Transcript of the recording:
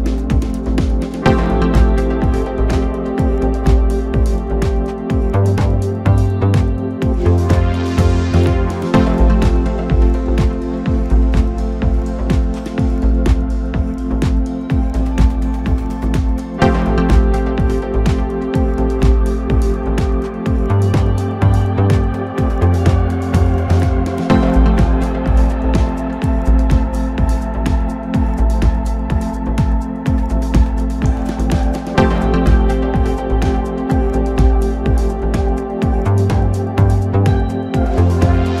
(no speech)